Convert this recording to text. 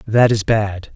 That is bad.